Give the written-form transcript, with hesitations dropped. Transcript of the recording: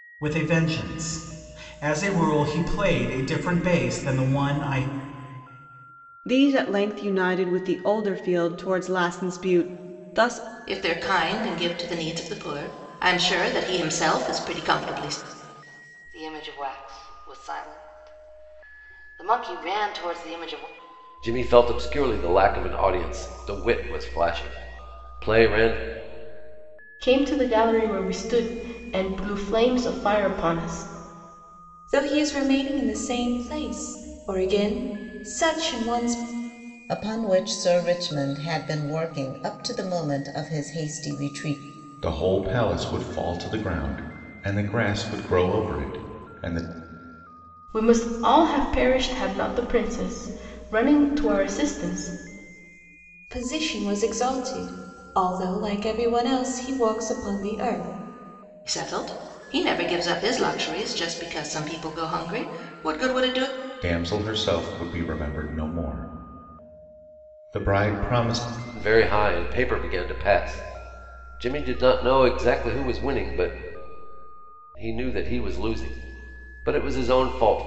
with a vengeance. As a rule, he played a different bass than the one These at length united with the older field towards Lassen's Butte. Thus, if they're kind and give to the needs of the poor, I'm sure that he himself is pretty comfortably. The image of wax was silent. The monkey ran towards the image of wax. Jimmy felt obscurely the lack of an audience. The wit was flashing. Play, Ren. Came to the gallery where we stood, and blew flames of fire upon us. Though he is remaining in the same place, or again, such in one's... Upon which Sir Richmond had been working up to the moment of his hasty retreat. The whole palace would fall to the ground, and the grass would grow over it, and the... We must all have perished had not the princess, running to our assistance. Position was exalted, although, like everyone else, he walks upon the earth. Settled. He never gives up his luxuries just because some people go hungry. What good would it do? Damsel herself would be remembered no more. The bride promised very high, and paper began to pass. Jimmy did not know exactly who was winning, but he knew that he was losing. But it was his own fault.